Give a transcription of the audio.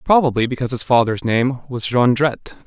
probably because his father's name was Jondrette.